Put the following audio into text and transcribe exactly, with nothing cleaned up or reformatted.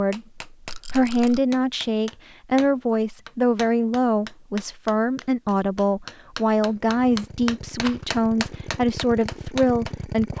Her hand did not shake, and her voice, though very low, was firm and audible, while Guy's deep sweet tones had a sort of thrill and